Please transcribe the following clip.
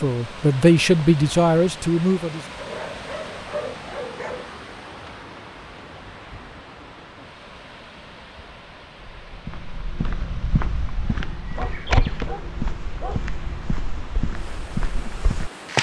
people, but they should be desirous to remove this.